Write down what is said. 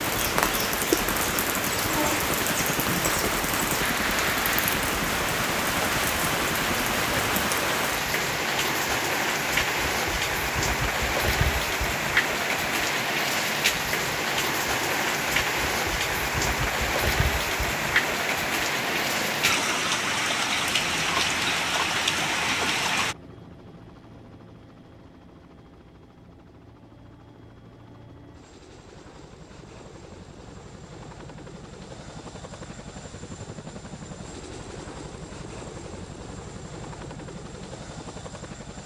(no speech)